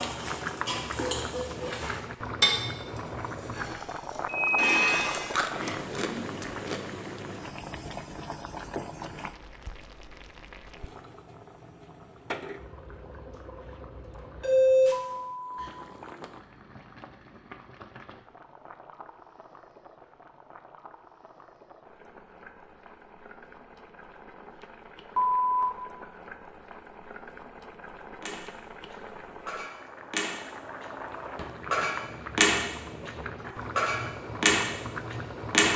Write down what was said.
(no speech)